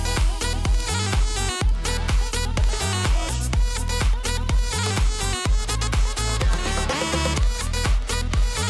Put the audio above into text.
(no speech)